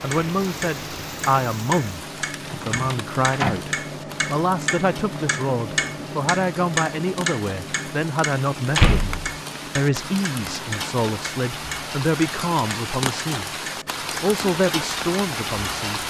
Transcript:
And when Mung said, "I am Mung," the man cried out, "Alas that I took this road, for had I gone by any other way, then had I not met with you. There is ease in the soul of Slid, and there be calms upon the sea. Also there be storms upon the sea,